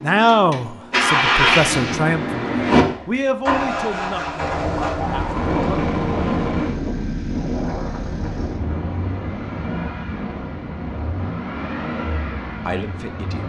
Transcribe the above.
Now, said the professor triumphantly, we have only till nothing about half the Island for Idiots.